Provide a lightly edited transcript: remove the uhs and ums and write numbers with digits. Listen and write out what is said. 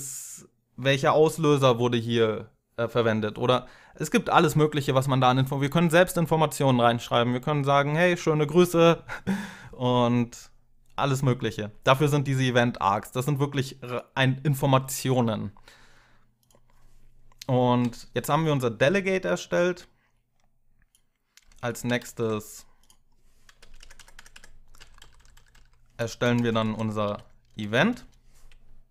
welcher Auslöser wurde hier verwendet. Oder es gibt alles Mögliche, was man da an wir können selbst Informationen reinschreiben. Wir können sagen, hey, schöne Grüße und alles Mögliche. Dafür sind diese Event-Arcs. Das sind wirklich Informationen. Und jetzt haben wir unser Delegate erstellt. Als nächstes erstellen wir dann unser Event.